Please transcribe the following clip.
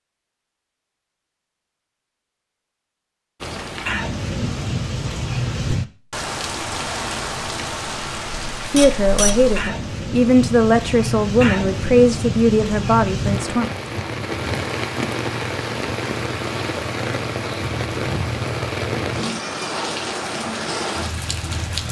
Feared her or hated her. Even to the lecherous old woman would praise the beauty of her body for its torment.